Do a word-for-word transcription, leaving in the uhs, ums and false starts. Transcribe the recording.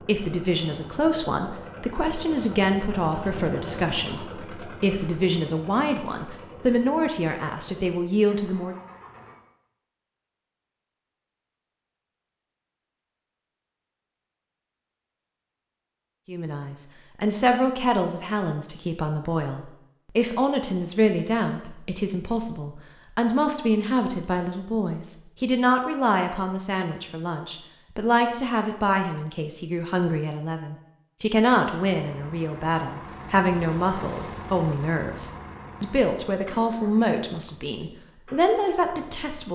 If the division is a close one, the question is again put off for further discussion. If the division is a wide one, the minority are asked if they will yield to the more humanize, and several kettles of Helen's to keep on the boil. If Oniton is really damp, it is impossible, and must be inhabited by little boys. He did not rely upon the sandwich for lunch, but liked to have it by him in case he grew hungry at eleven. He cannot win in a real battle, having no muscles, only nerves. Built where the castle moat must have been. Then there's that detestable